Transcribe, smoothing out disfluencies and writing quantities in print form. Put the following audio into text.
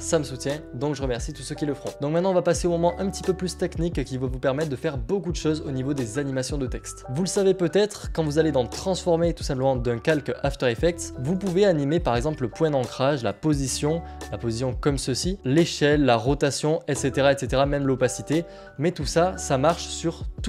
ça me soutient, donc je remercie tous ceux qui le feront. Donc maintenant on va passer au moment un petit peu plus technique qui va vous permettre de faire beaucoup de choses au niveau des animations de texte. Vous le savez peut-être, quand vous allez dans transformer tout simplement d'un calque After Effects, vous pouvez animer par exemple le point d'ancrage, la position comme ceci, l'échelle, la rotation, etc., même l'opacité, mais tout ça, ça marche sur